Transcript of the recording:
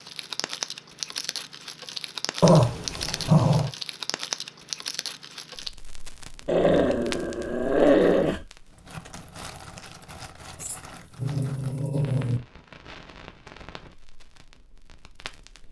(no speech)